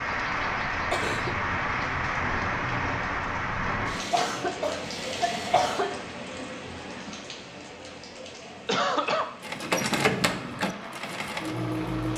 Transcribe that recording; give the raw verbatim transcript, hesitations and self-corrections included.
(no speech)